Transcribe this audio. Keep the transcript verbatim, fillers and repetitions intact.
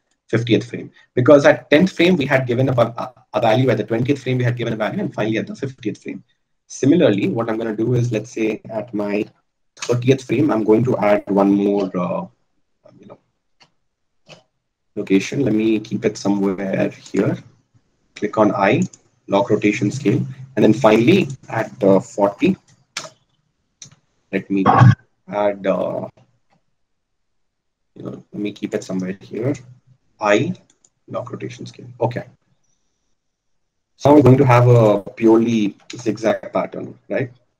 fiftieth frame, because at tenth frame we had given a, a value, at the twentieth frame we had given a value, and finally at the fiftieth frame. Similarly, what I'm going to do is, let's say at my thirtieth frame, I'm going to add one more uh, you know, location. Let me keep it somewhere here. Click on I, lock rotation scale, and then finally at uh, forty, let me add, uh, you know, let me keep it somewhere here. I, lock rotation scale. Okay. So we're going to have a purely zigzag pattern, right?